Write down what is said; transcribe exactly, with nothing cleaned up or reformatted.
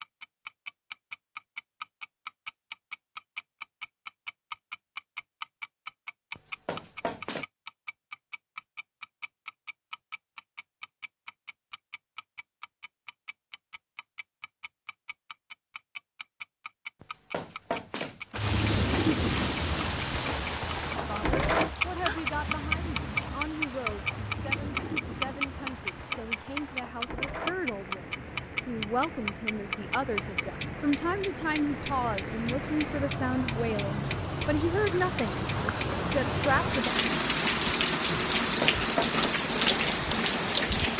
What have we got behind you? On he rode through seven, seven countries, till he came to the house of a third old woman, who welcomed him as the others had done. From time to time he paused and listened for the sound of wailing, but he heard nothing except scraps of